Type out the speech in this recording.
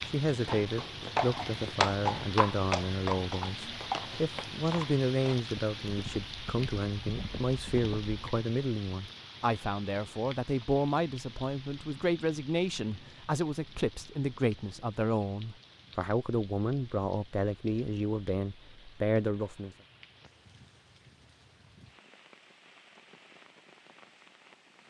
She hesitated, looked at the fire, and went on in a low voice. If what has been arranged about me should come to anything, my sphere will be quite a middling one. I found, therefore, that they bore my disappointment with great resignation, as it was eclipsed in the greatness of their own. For how could a woman, brought up delicately as you have been, bear the roughness?